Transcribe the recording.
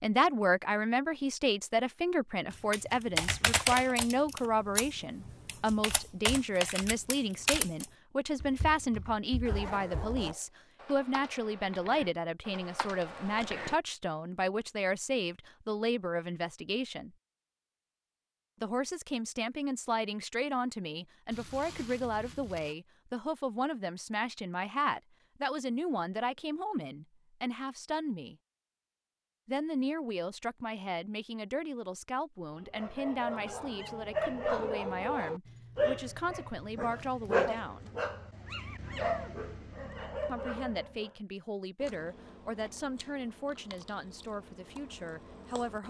In that work, I remember he states that a fingerprint affords evidence requiring no corroboration, a most dangerous and misleading statement which has been fastened upon eagerly by the police, who have naturally been delighted at obtaining a sort of magic touchstone by which they are saved the labor of investigation. The horses came stamping and sliding straight on to me, and before I could wriggle out of the way, the hoof of one of them smashed in my hat. That was a new one that I came home in, and half stunned me. Then the near wheel struck my head, making a dirty little scalp wound and pinned down my sleeve so that I couldn't pull away my arm, which is consequently barked all the way down. Comprehend that fate can be wholly bitter, or that some turn in fortune is not in store for the future, however